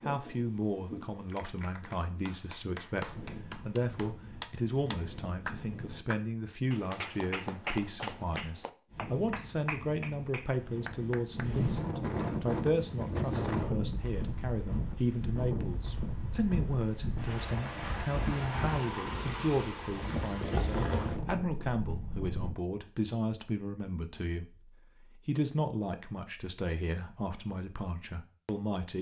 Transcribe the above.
How few more of the common lot of mankind leaves us to expect, and therefore it is almost time to think of spending the few last years in peace and quietness. I want to send a great number of papers to Lord St Vincent, but I durst not trust any person here to carry them, even to Naples. Send me word, dearest aunt, how the invaluable, adored Queen finds herself. Admiral Campbell, who is on board, desires to be remembered to you. He does not like much to stay here after my departure. Almighty